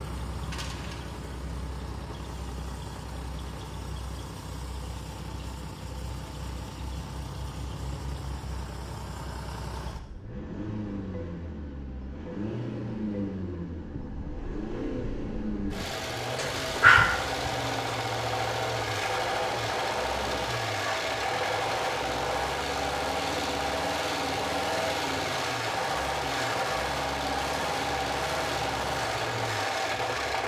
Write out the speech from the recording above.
(no speech)